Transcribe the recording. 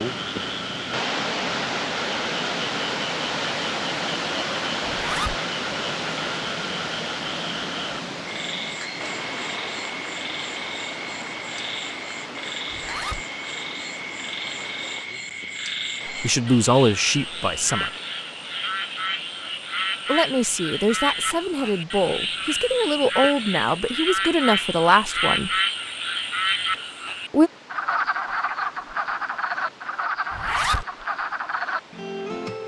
He should lose all his sheep by summer. Let me see, there's that 7-headed bull. He's getting a little old now, but he was good enough for the last one.